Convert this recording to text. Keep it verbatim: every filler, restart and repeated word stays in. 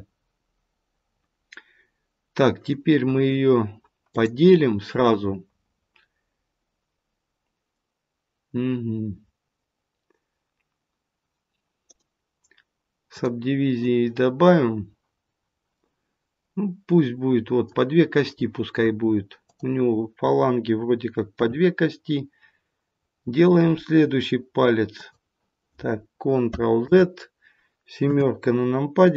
Так, теперь мы ее поделим сразу. Угу. Сабдивизии добавим. Ну, пусть будет вот по две кости, пускай будет. У него фаланги вроде как по две кости. Делаем следующий палец. Так, контрол зет. Семерка на нампаде.